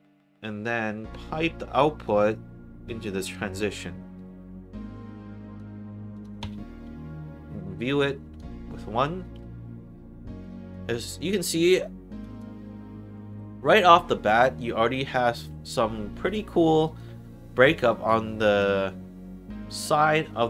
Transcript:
and then pipe the output into this transition. View it with 1. As you can see, right off the bat, you already have some pretty cool breakup on the side of